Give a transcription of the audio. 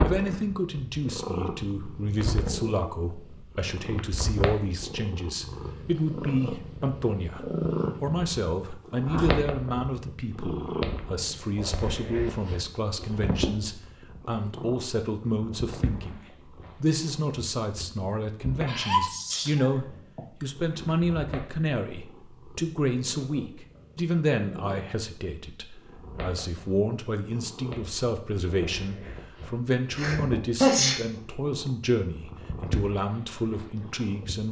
If anything could induce me to revisit Sulaco, I should hate to see all these changes. It would be Antonia. Or myself, I needed there a man of the people, as free as possible from his class conventions and all settled modes of thinking. This is not a side snarl at conventions. You know, you spent money like a canary, 2 grains a week. Even then I hesitated, as if warned by the instinct of self-preservation, from venturing on a distant and toilsome journey into a land full of intrigues and